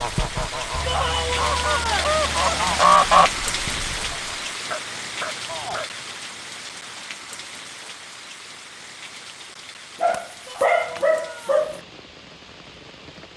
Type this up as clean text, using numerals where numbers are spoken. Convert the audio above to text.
(no speech)